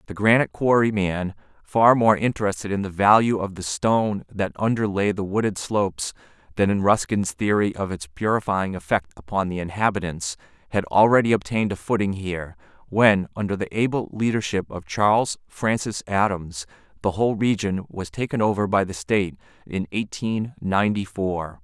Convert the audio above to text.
the granite quarryman, far more interested in the value of the stone that underlay the wooded slopes than in Ruskin's theory of its purifying effect upon the inhabitants, had already obtained a footing here, when, under the able leadership of Charles Francis Adams, the whole region was taken over by the state in 1894.